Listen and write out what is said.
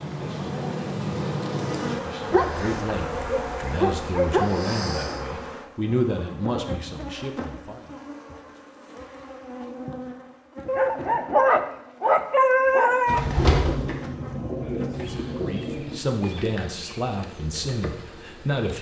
Great Lake. And as there was more land that way, we knew that it must be some ship on fire. Some would dance, laugh, and sing. Not a few